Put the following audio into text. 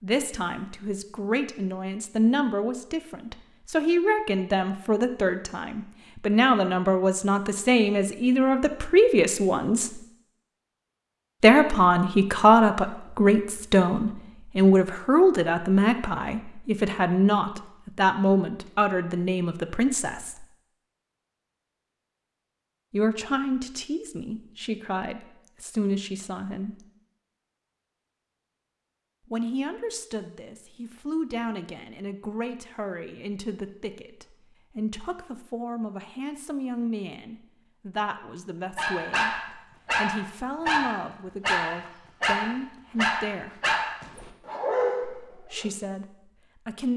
This time, to his great annoyance, the number was different, so he reckoned them for the third time. But now the number was not the same as either of the previous ones. Thereupon he caught up a great stone and would have hurled it at the magpie if it had not, at that moment, uttered the name of the princess. "You are trying to tease me," she cried as soon as she saw him. When he understood this, he flew down again in a great hurry into the thicket and took the form of a handsome young man. That was the best way. And he fell in love with the girl then and there. She said, "I can